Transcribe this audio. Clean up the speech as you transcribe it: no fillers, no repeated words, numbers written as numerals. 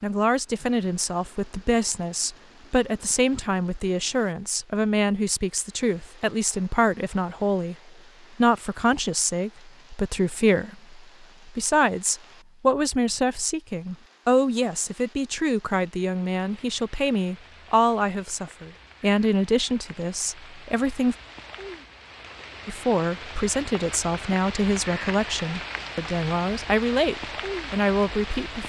Danglars defended himself with the baseness, but at the same time with the assurance, of a man who speaks the truth, at least in part, if not wholly, not for conscience sake, but through fear. Besides, what was Morcerf seeking? "Oh, yes, if it be true," cried the young man, "he shall pay me all I have suffered. And in addition to this, everything before presented itself now to his recollection. Danglars, I relate, and I will repeat